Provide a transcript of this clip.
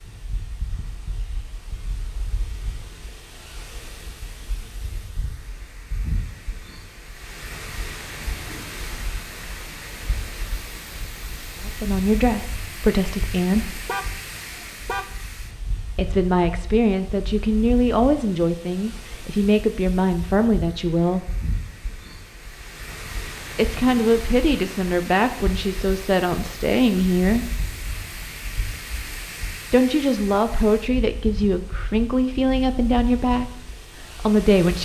"Put on your dress," protested Anne. "It's been my experience that you can nearly always enjoy things if you make up your mind firmly that you will." "It's kind of a pity to send her back when she's so set on staying here." "Don't you just love poetry that gives you a crinkly feeling up and down your back? On the day when she